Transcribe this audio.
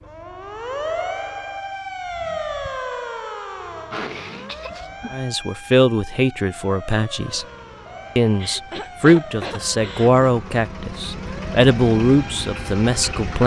Eyes were filled with hatred for Apaches. Fruit of the saguaro cactus, edible roots of the mescal plant.